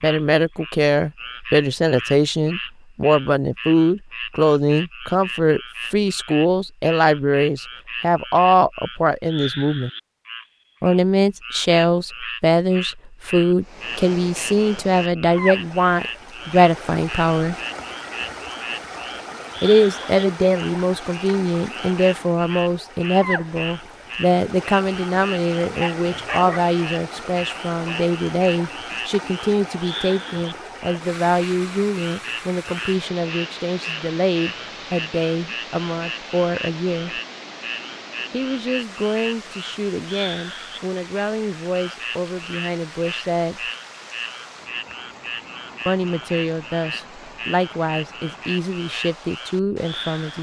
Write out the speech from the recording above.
better medical care, better sanitation, more abundant food, clothing, comfort, free schools, and libraries have all a part in this movement. Ornaments, shells, feathers, food can be seen to have a direct want-gratifying power. It is evidently most convenient and therefore most inevitable that the common denominator in which all values are expressed from day to day should continue to be taken as the value unit when the completion of the exchange is delayed a day, a month, or a year. He was just going to shoot again when a growling voice over behind a bush said, "Money material thus likewise is easily shifted to and from its